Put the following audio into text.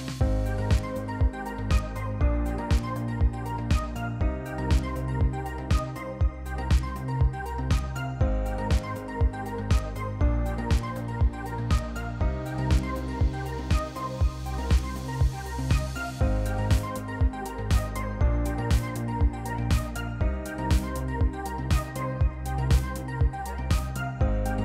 (no speech)